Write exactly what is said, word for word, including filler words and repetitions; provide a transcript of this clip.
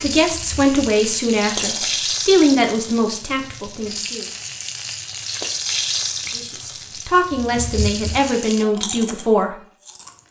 The guests went away soon after, feeling that it was the most tactful thing to do. Talking less than they had ever been known to do before.